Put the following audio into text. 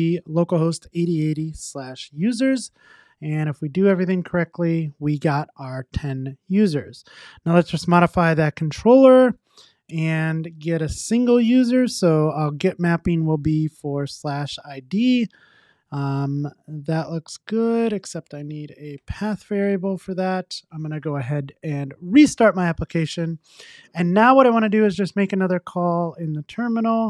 localhost 8080/users. And if we do everything correctly, we got our 10 users. Now let's just modify that controller and get a single user. So our get mapping will be for /ID. That looks good, except I need a path variable for that. I'm going to go ahead and restart my application. And now what I want to do is just make another call in the terminal.